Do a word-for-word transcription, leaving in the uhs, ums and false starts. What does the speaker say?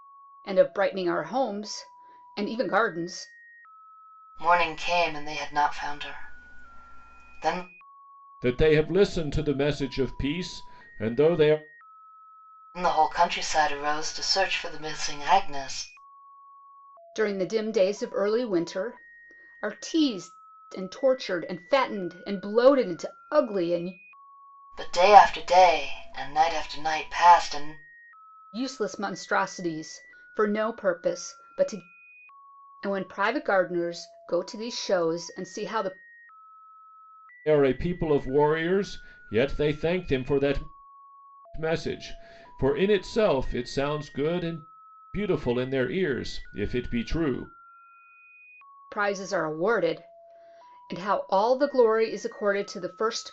and of brightening our homes, and even gardens. Morning came, and they had not found her. Then that they have listened to the message of peace, and though they are... And the whole countryside arose to search for the missing Agnes. During the dim days of early winter, are teased and tortured and fattened and bloated into ugly and... But day after day and night after night passed, and... useless monstrosities for no purpose but to... And when private gardeners go to these shows and see how the... They are a people of warriors, yet they thank them for that message, for in itself it sounds good and beautiful in their ears, if it be true. Prizes are awarded, and how all the glory is accorded to the first